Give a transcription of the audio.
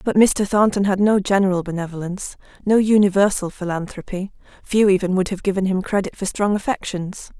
But Mr. Thornton had no general benevolence, no universal philanthropy. Few even would have given him credit for strong affections.